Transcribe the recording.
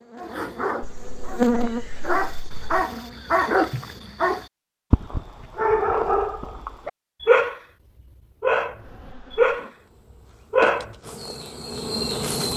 (no speech)